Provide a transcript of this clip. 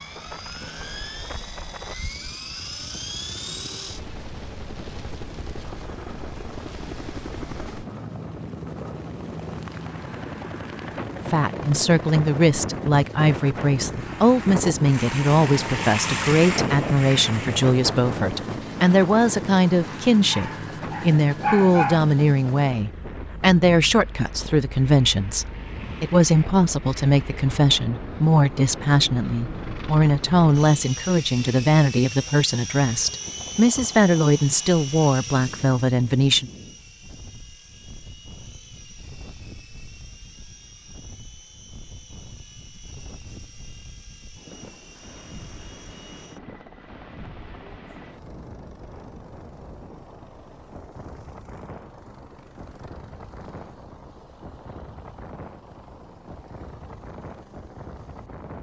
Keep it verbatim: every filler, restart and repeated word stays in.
Fat encircling the wrist like ivory bracelet. Old Missus Mingott had always professed a great admiration for Julius Beaufort, and there was a kind of kinship in their cool, domineering way, and their shortcuts through the conventions. It was impossible to make the confession more dispassionately, or in a tone less encouraging to the vanity of the person addressed. Missus van der Luyden still wore black velvet and Venetian